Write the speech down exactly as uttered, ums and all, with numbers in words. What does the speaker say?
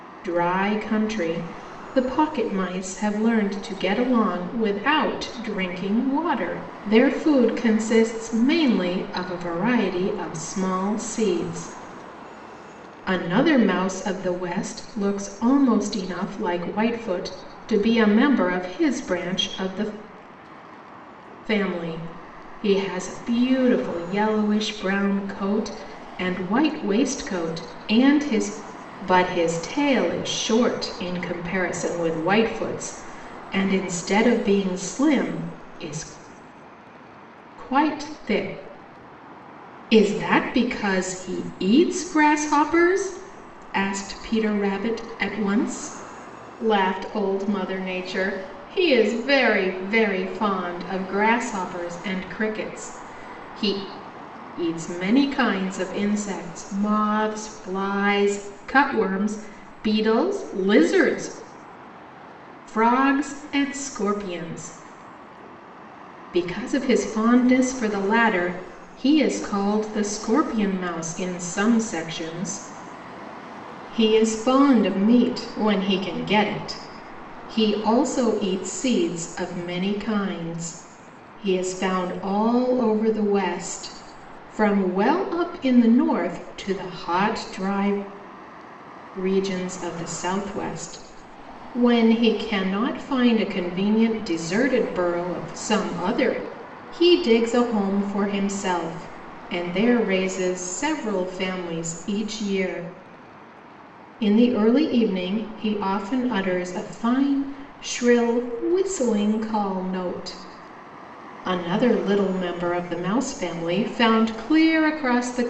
Dry country. The pocket mice have learned to get along without drinking water. Their food consists mainly of a variety of small seeds. Another mouse of the West looks almost enough like Whitefoot to be a member of his branch of the family. He has a beautiful yellowish-brown coat and white waistcoat, and his but his tail is short in comparison with Whitefoot's, and instead of being slim, is quite thick. Is that because he eats grasshoppers? Asked Peter Rabbit at once. Laughed Old Mother Nature. He is very, very fond of grasshoppers and crickets. He eats many kinds of insects, moths, flies, cutworms, beetles, lizards, frogs, and scorpions. Because of his fondness for the latter, he is called the scorpion mouse in some sections. He is fond of meat when he can get it. He also eats seeds of many kinds. He is found all over the West, from well up in the north to the hot, dry regions of the Southwest. When he cannot find a convenient deserted burrow of some other, he digs a home for himself, and there raises several families each year. In the early evening, he often utters a fine, shrill, whistling call note. Another little member of the mouse family, found clear across the